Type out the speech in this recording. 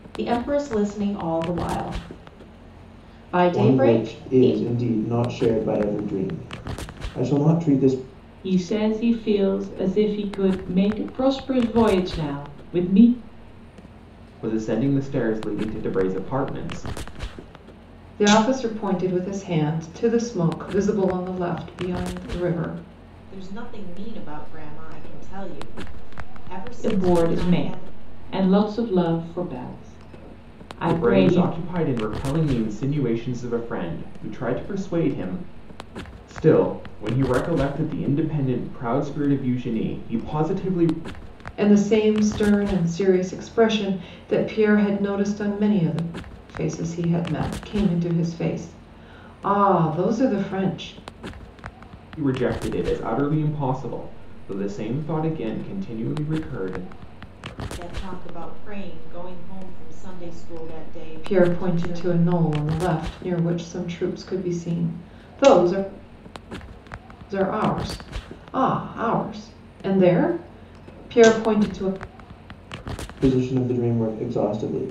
the Empress listening all the while. By daybreak, one which is indeed not shared by every dream. I shall not treat this. He says he feels as if he could make a prosperous voyage now, with me. Was ascending the stairs leading to Debray's apartments. The officer pointed with his hand to the smoke visible on the left beyond the river. There's nothing mean about Grandma, I can tell you. Ever since the board is made, and lots of love for Bells. I pray was occupied in repelling the insinuations of a friend who tried to persuade him. Still, when he recollected the independent, proud spirit of Eugenie, he positively... And the same stern and serious expression that Pierre had noticed on many of the faces he had met came into his face. Ah, those are the French. He rejected it as utterly impossible, though the same thought again continually recurred. That talk about praying, going home from Sunday school that day. Pierre pointed to a knoll on the left, near which some troops could be seen. Those are ours. Ah, ours. And there? Pierre pointed to a position of the dream work exhaustively.